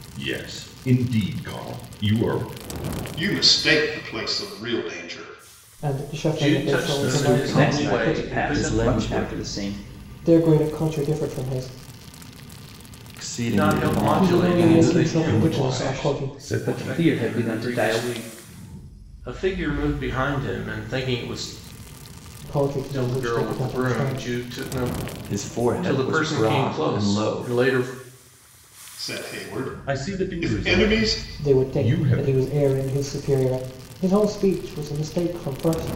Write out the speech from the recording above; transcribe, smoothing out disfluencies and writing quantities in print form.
Yes, indeed, Carl. You mistake the place of real danger. Jude touched his next way to pat his lunch after the scene. They're going to culture different from his. Not modulating into the human flesh. But the fear had begun to die away. A figure moved behind him, and thinking it was still the girl with the broom, Jude took note. His forehead until the person came close and low. And later said Hayward, I see the fingers. Enemies? They would think that he was airing his superior. His whole speech was a mistake from first.